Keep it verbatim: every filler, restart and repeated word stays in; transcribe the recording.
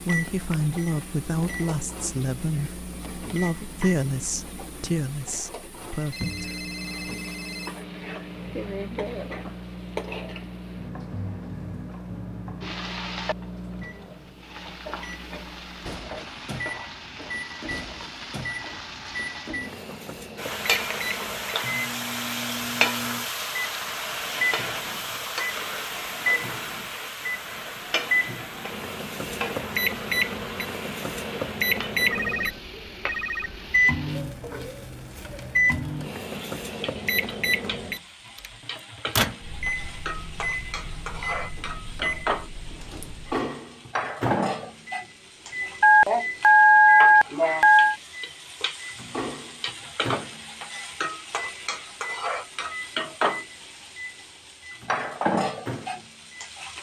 Will he find love without lust's leaven? Love fearless, tearless, perfect.